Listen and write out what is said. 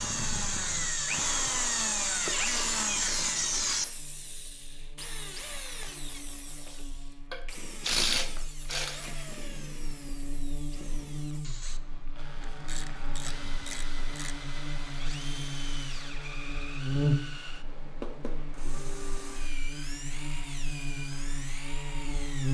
(no speech)